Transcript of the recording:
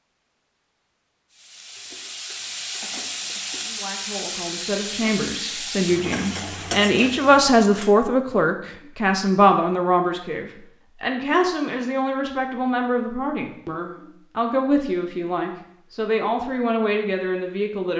Black hole called a set of chambers, said Eugene. And each of us has the fourth of a clerk, Kasim Baba, in the robber's cave. And Kasim is the only respectable member of the party. I'll go with you if you like. So they all three went away together in the vehicle that